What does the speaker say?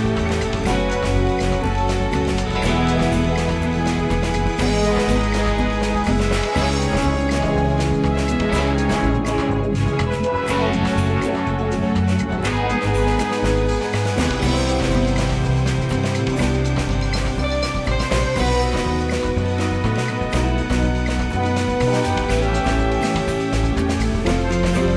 (no speech)